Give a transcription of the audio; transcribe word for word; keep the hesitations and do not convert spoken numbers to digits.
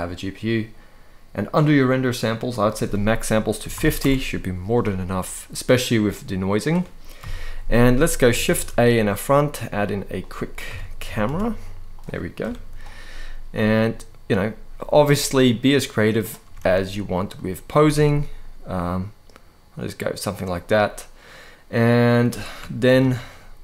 have a G P U. And under your render samples, I'd set the max samples to fifty, should be more than enough, especially with denoising. And let's go Shift A in our front, add in a quick camera. There we go. And, you know, obviously be as creative as you want with posing. Um, let's go something like that. And then